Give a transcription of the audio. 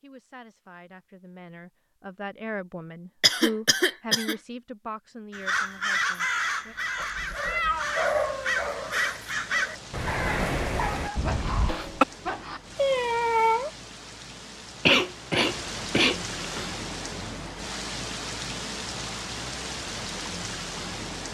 He was satisfied after the manner of that Arab woman, who, having received a box on the ear from the husband,